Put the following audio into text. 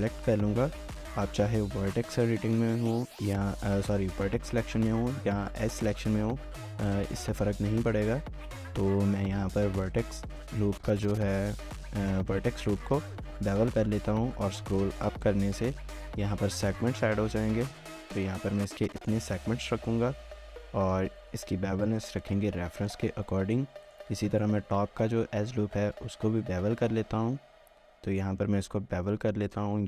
Select कर लूँगा। आप चाहे वर्टेक्स एडिटिंग में हो या वर्टेक्स सिलेक्शन में हो या एज सिलेक्शन में हो, इससे फ़र्क नहीं पड़ेगा। तो मैं यहाँ पर वर्टेक्स लूप का जो है वर्टेक्स लूप को बेवल कर लेता हूँ और स्क्रॉल अप करने से यहाँ पर सेगमेंट्स ऐड हो जाएंगे। तो यहाँ पर मैं इसके इतने सेगमेंट्स रखूँगा और इसकी बेवलनेस रखेंगे रेफरेंस के अकॉर्डिंग। इसी तरह मैं टॉप का जो एज लूप है उसको भी बेवल कर लेता हूँ। तो यहाँ पर मैं इसको बेवल कर लेता हूँ